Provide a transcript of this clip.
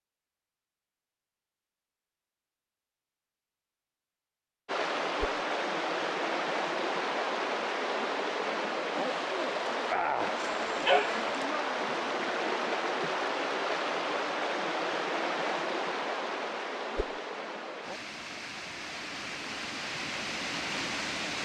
(no speech)